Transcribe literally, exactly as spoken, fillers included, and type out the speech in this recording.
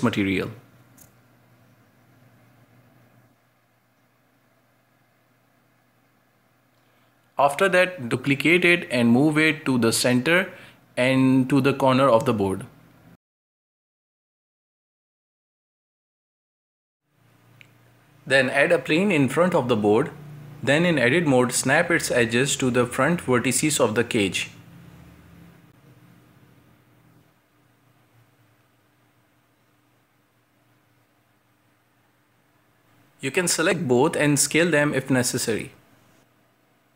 material. After that, duplicate it and move it to the center and to the corner of the board. Then add a plane in front of the board. Then in edit mode, snap its edges to the front vertices of the cage. You can select both and scale them if necessary.